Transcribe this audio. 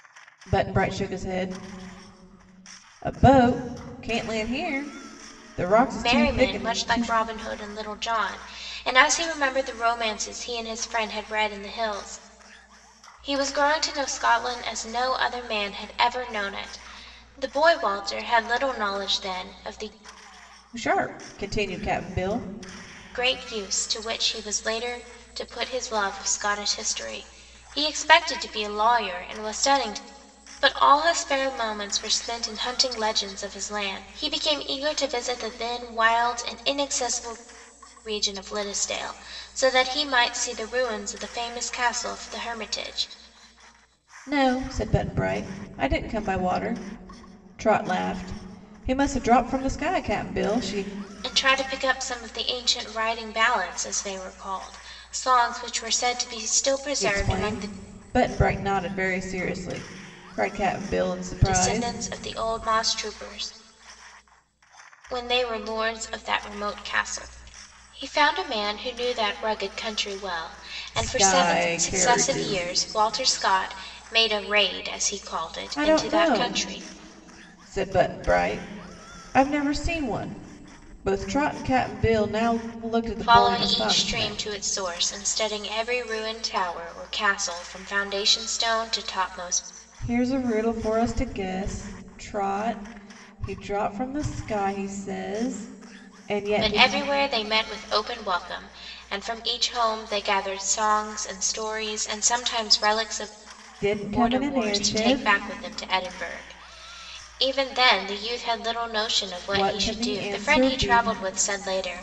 Button-Bright shook his head. A boat? Can't land here. The rocks is too thick. Much like Robin Hood and Little John, and as he remembered the romances he and his friend had read in the hills, he was growing to know Scotland as no other man had ever known it. The boy Walter had little knowledge then of the sharp, continued Captain Bill, great use to which he was later to put his love of Scottish history. He expected to be a lawyer and was studying, but all his spare moments were spent in hunting legends of his land. He became eager to visit the then wild and inaccessible region of Liddesdale, so that he might see the ruins of the famous castle of the Hermitage. No, said Button-Bright, I didn't come by water. Trot laughed. He must have dropped from the sky, Captain Bill. And tried to pick up some of the ancient riding ballads, as they were called, songs which were said to be still preserved among the Button-Bright nodded very seriously, cried Captain Bill in surprise. Descendants of the old moss troopers, when they were lords of that remote castle. He found a man who knew that rugged country well, and for 7 successive years Walter Scott made a raid, as he called it, into that country, said Button-Bright. I've never seen one. Both Trot and Captain Bill now looked at the following each stream to its source and studying every ruined tower or castle from foundation stone to topmost. Here's a riddle for us to guess. Trot, he dropped from the sky, he says, and yet. But everywhere they met with open welcome, and from each home they gathered songs and stories and sometimes relics of border wars to take back with them to Edinburgh. Even then, the youth had little notion of what he should do. The friend he traveled with said later,